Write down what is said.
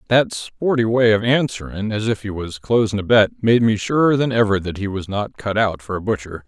That sporty way of answering, as if he was closing a bet, made me surer than ever that he was not cut out for a butcher.